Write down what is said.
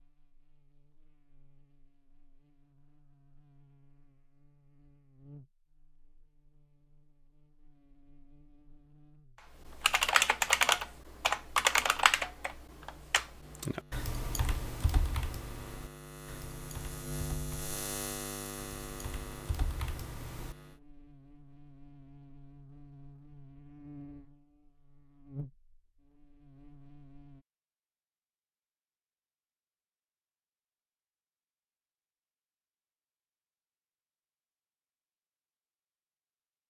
(no speech)